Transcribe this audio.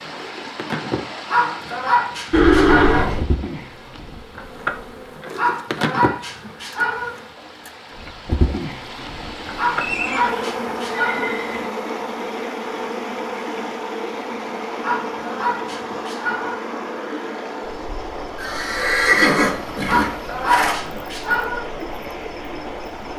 (no speech)